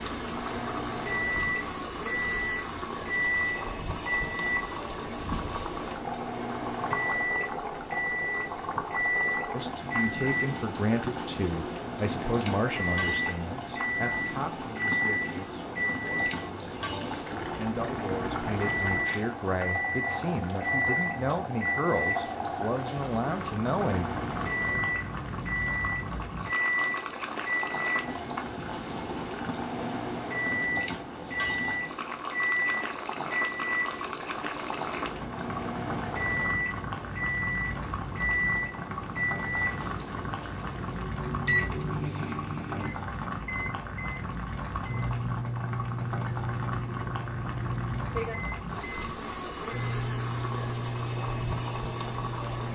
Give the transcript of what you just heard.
Was to be taken for granted too. I suppose Marsham understands. At the top of the staircase were white walls and double doors painted in a clear gray. It seemed that he didn't know any girls, wasn't allowed to know any. Here you go.